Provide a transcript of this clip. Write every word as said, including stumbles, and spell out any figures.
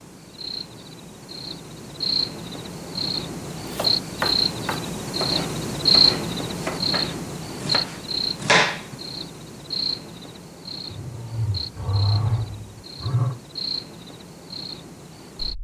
(no speech)